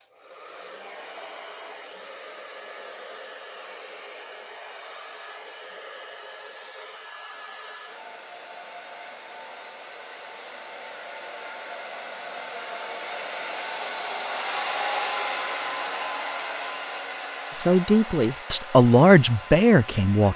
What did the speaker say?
So deeply. A large bear came walking.